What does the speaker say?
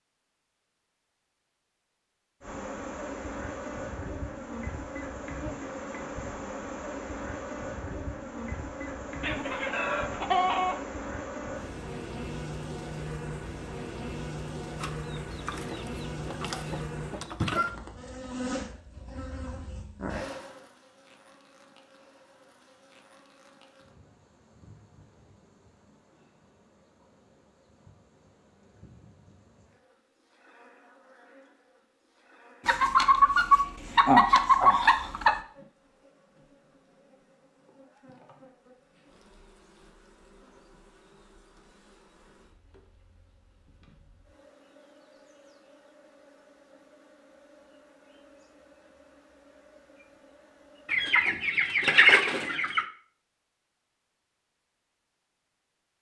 (no speech)